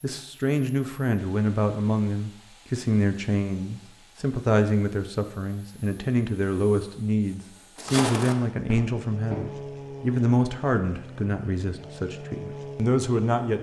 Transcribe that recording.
this strange new friend who went about among them, kissing their chains, sympathizing with their sufferings, and attending to their lowest needs, seemed to them like an angel from heaven. Even the most hardened could not resist such treatment. And those who had not yet